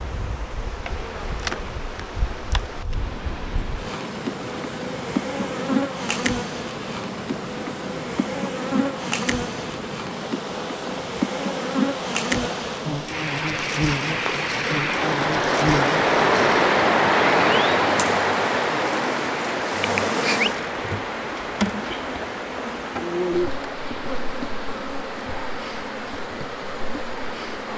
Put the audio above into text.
(no speech)